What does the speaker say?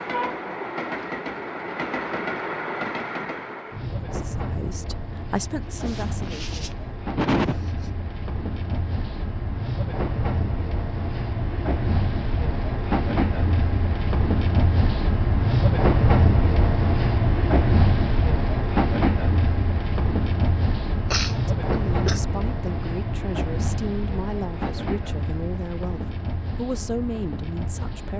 I've exercised. I spent some vaccinating. The gods upon me, despite their great treasure, esteemed my love as richer than all their wealth, who was so maimed and in such peril.